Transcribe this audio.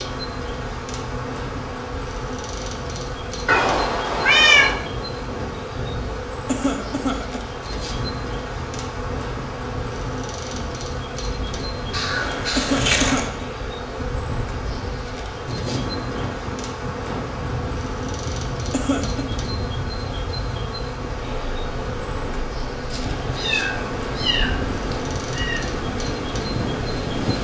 (no speech)